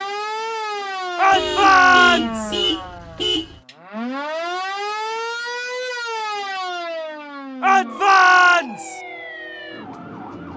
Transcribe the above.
Advance! Advance!